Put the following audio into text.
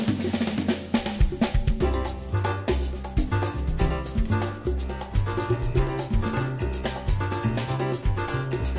(no speech)